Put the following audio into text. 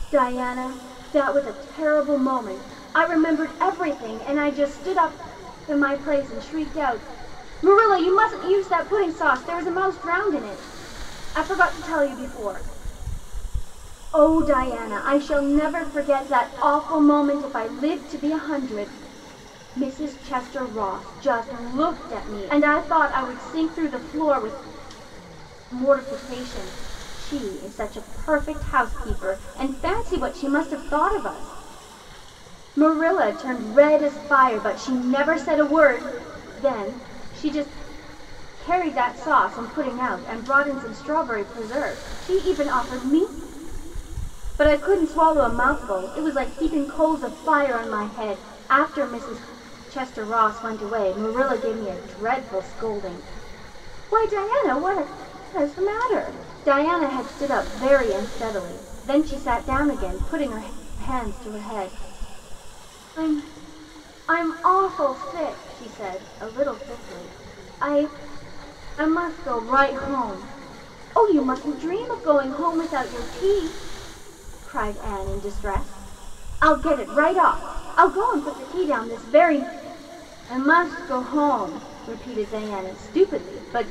Diana, that was a terrible moment. I remembered everything, and I just stood up in my place and shrieked out, "Marilla, you mustn't use that pudding sauce. There was a mouse drowned in it. I forgot to tell you before." Oh, Diana, I shall never forget that awful moment if I live to be 100. Mrs. Chester Ross just looked at me, and I thought I would sink through the floor with mortification. She is such a perfect housekeeper, and fancy what she must have thought of us. Marilla turned red as fire, but she never said a word. Then she just carried that sauce and pudding out and brought in some strawberry preserve. She even offered me. But I couldn't swallow a mouthful. It was like heaping coals of fire on my head. After Mrs. Chester Ross went away, Marilla gave me a dreadful scolding. "Why, Diana, what is the matter?" Diana had stood up very unsteadily. Then she sat down again, putting her hands to her head. I'm awful sick," she said, a little thickly. I must go right home." "Oh, you mustn't dream of going home without your tea," cried Anne in distress. "I'll get it right off. I'll go and put the tea down this very—" "I must go home," repeated Diana stupidly, but